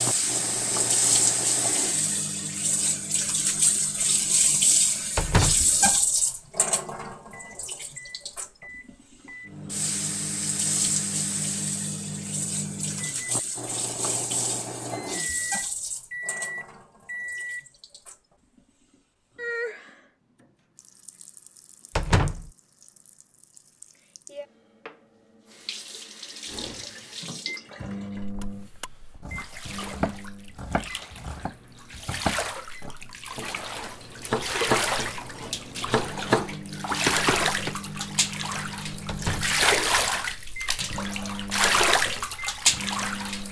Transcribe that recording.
(no speech)